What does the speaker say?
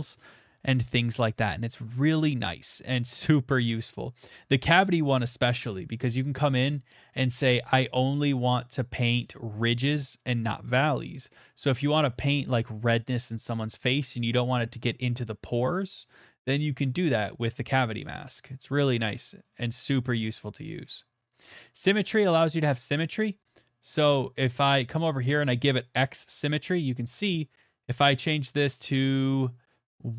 and things like that. And it's really nice and super useful. The cavity one especially, because you can come in and say, I only want to paint ridges and not valleys. So if you want to paint like redness in someone's face and you don't want it to get into the pores, then you can do that with the cavity mask. It's really nice and super useful to use. Symmetry allows you to have symmetry. So if I come over here and I give it X symmetry, you can see if I change this to